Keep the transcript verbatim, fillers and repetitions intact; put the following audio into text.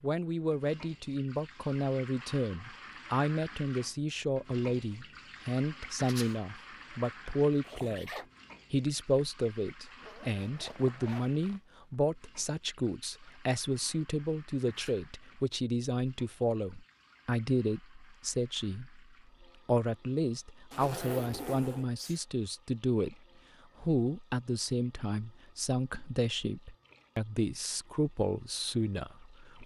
When we were ready to embark on our return, I met on the seashore a lady, handsome enough, but poorly clad. He disposed of it, and, with the money, bought such goods as were suitable to the trade which he designed to follow. "I did it," said she, "or at least authorized one of my sisters to do it, who at the same time sunk their ship." At this scruple Suna,